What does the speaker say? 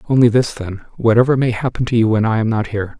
Only this then, whatever may happen to you when I am not here,